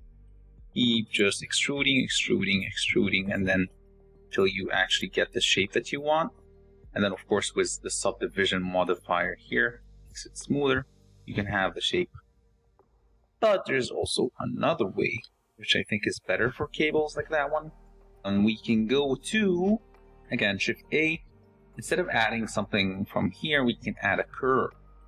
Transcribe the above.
Keep just extruding, and then till you actually get the shape that you want. And then of course with the subdivision modifier here, makes it smoother, you can have the shape. But there's also another way, which I think is better for cables like that one. And we can go to, again, Shift A. Instead of adding something from here, we can add a curve.